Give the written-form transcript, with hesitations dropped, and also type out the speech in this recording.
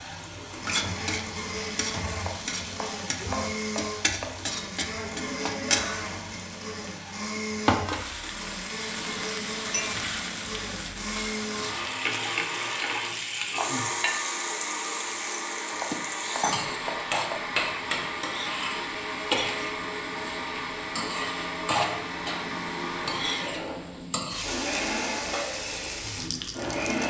(no speech)